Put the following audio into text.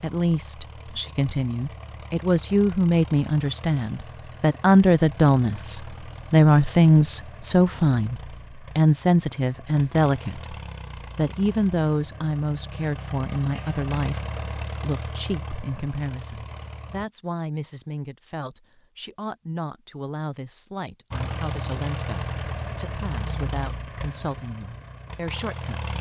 At least," she continued, "it was you who made me understand that under the dullness there are things so fine and sensitive and delicate that even those I most cared for in my other life look cheap in comparison. That's why Mrs. Mingott felt she ought not to allow this slight on Countess Olenska to pass without consulting you. They're short cuts,